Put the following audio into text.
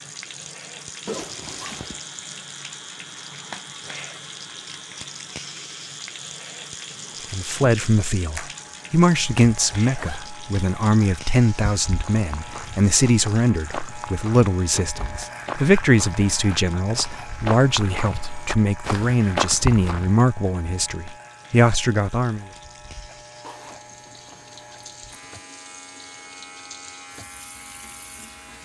and fled from the field. He marched against Mecca with an army of 10,000 men, and the city surrendered with little resistance. The victories of these two generals largely helped to make the reign of Justinian remarkable in history. The Ostrogoth army